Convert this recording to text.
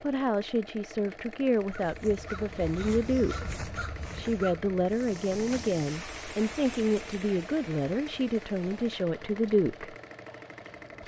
But how should she serve Tregear without risk of offending the Duke? She read the letter again and again, and thinking it to be a good letter, she determined to show it to the Duke.